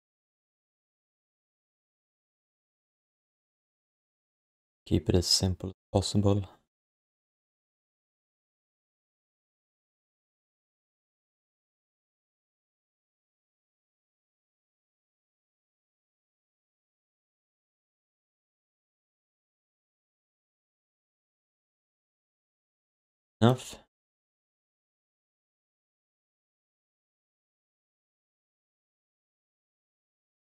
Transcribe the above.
Keep it as simple as possible. Enough.